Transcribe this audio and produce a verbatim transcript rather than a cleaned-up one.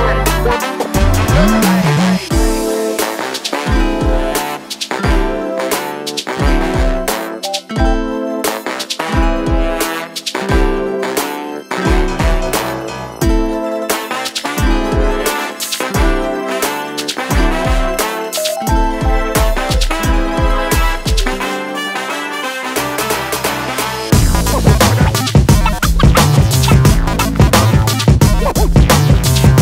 (no speech)